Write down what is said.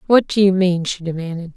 What do you mean? She demanded.